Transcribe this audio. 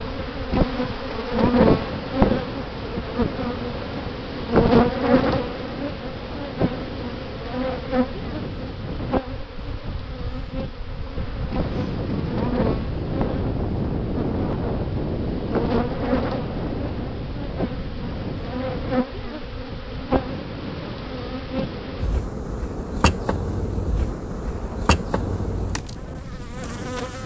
(no speech)